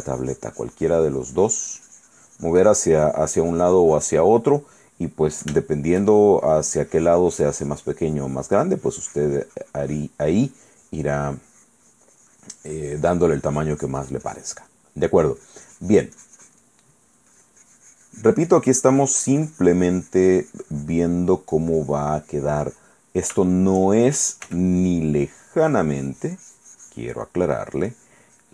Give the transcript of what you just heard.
tableta, cualquiera de los dos, mover hacia un lado o hacia otro, y pues dependiendo hacia qué lado se hace más pequeño o más grande, pues usted ahí irá dándole el tamaño que más le parezca. ¿De acuerdo? Bien. Repito, aquí estamos simplemente viendo cómo va a quedar. Esto no es ni lejanamente, quiero aclararle,